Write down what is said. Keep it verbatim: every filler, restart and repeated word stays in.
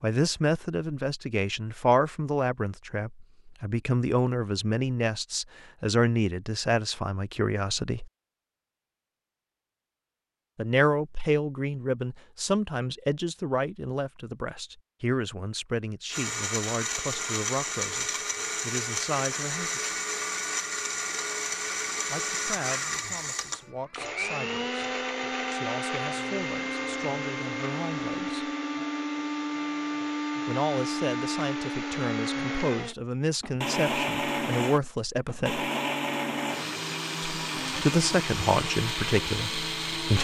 By this method of investigation, far from the labyrinth trap, I become the owner of as many nests as are needed to satisfy my curiosity. The narrow, pale green ribbon sometimes edges the right and left of the breast. Here is one spreading its sheet over a large cluster of rock roses. It is the size of a handkerchief. Like the crab, the Thomas walks sideways. She also has forelegs, stronger than her hind legs. When all is said, the scientific term is composed of a misconception and a worthless epithet. To the second haunch in particular,